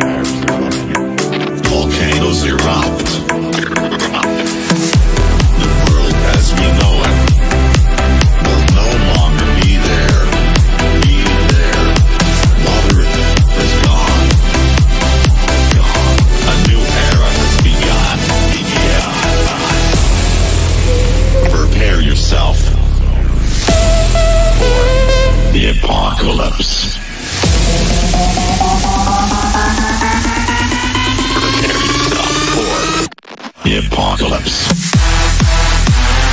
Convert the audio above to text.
Volcanoes erupt. The world as we know it will no longer be there. Water is gone. A new era has begun. Prepare yourself for the apocalypse. Prepare yourself for the apocalypse.